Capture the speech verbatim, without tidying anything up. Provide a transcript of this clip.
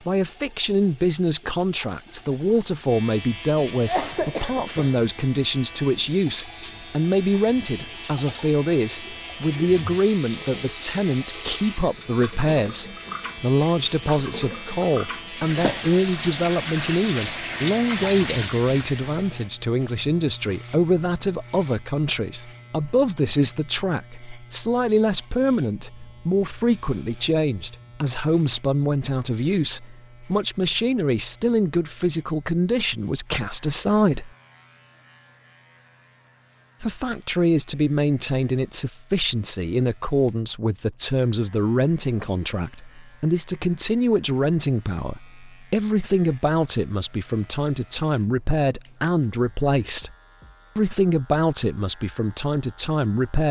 By a fiction in business contracts, the waterfall may be dealt with apart from those conditions to its use, and may be rented, as a field is, with the agreement that the tenant keep up the repairs. The large deposits of coal and their early development in England long gave a great advantage to English industry over that of other countries. Above this is the track, slightly less permanent, more frequently changed. As homespun went out of use, much machinery still in good physical condition was cast aside. The factory is to be maintained in its efficiency in accordance with the terms of the renting contract, and is to continue its renting power. Everything about it must be from time to time repaired and replaced. Everything about it must be from time to time repaired